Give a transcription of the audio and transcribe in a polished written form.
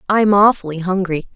I'm awfully hungry.